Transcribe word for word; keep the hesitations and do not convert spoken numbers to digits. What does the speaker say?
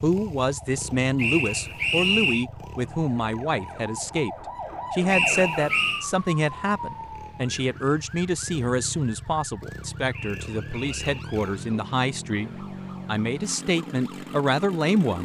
Who was this man Louis, or Louis, with whom my wife had escaped? She had said that something had happened, and she had urged me to see her as soon as possible. Inspector to the police headquarters in the High Street. I made a statement, a rather lame one,